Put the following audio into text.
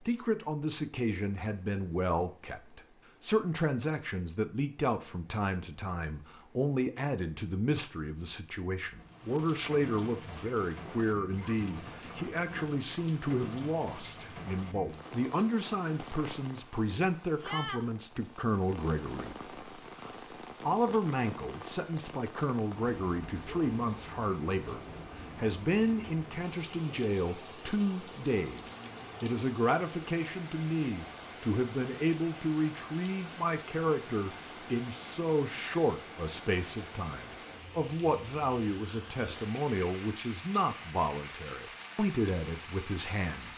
secret on this occasion had been well kept. Certain transactions that leaked out from time to time only added to the mystery of the situation. Warder Slater looked very queer indeed. He actually seemed to have lost in both. The undersigned persons present their compliments to Colonel Gregory. Oliver Mankell, sentenced by Colonel Gregory to 3 months' hard labor, has been in Canterstone Jail 2 days. It is a gratification to me to have been able to retrieve my character in so short a space of time. Of what value is a testimonial which is not voluntary? Pointed at it with his hand.